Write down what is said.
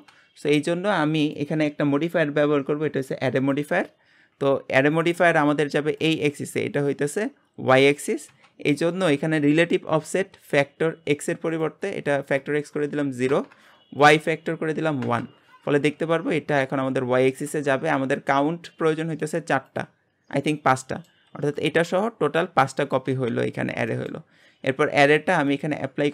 So এই জন্য আমি এখানে একটা মডিফায়ার ব্যবহার করব, এটা হচ্ছে অ্যারে মডিফায়ার। তো অ্যারে মডিফায়ার আমাদের যাবে এই এক্সিসে, এটা হইতেছে ওয়াই এক্সিস। এই জন্য এখানে রিলেটিভ অফসেট ফ্যাক্টর এক্সের পরিবর্তে এটা ফ্যাক্টর এক্স করে দিলাম 0, ওয়াই ফ্যাক্টর করে দিলাম 1। ফলে দেখতে পারবো এটা এখন আমাদের ওয়াই এক্সিসে যাবে। আমাদের কাউন্ট প্রয়োজন হইতেছে 4টা, আই থিঙ্ক 5টা, অর্থাৎ এটা সহ টোটাল 5টা কপি হইলো, এখানে অ্যারে হইলো। এরপর অ্যারেটা আমি এখানে অ্যাপ্লাই